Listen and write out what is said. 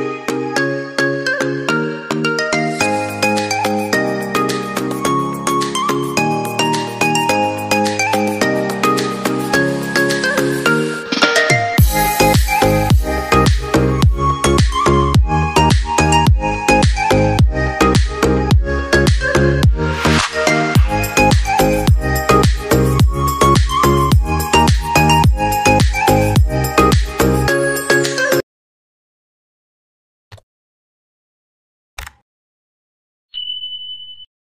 (no speech)